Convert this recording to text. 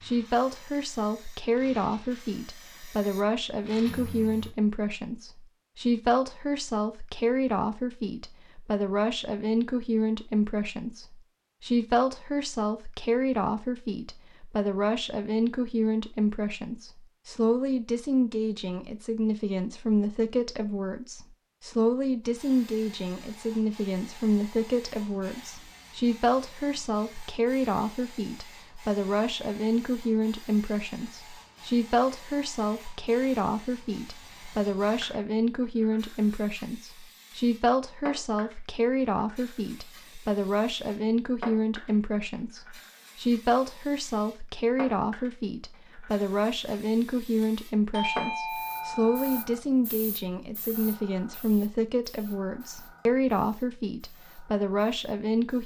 She felt herself carried off her feet by the rush of incoherent impressions. She felt herself carried off her feet by the rush of incoherent impressions. She felt herself carried off her feet by the rush of incoherent impressions. Slowly disengaging its significance from the thicket of words. Slowly disengaging its significance from the thicket of words. She felt herself carried off her feet by the rush of incoherent impressions. She felt herself carried off her feet by the rush of incoherent impressions. She felt herself carried off her feet by the rush of incoherent impressions. She felt herself carried off her feet by the rush of incoherent impressions. Slowly disengaging its significance from the thicket of words. Carried off her feet by the rush of incoherent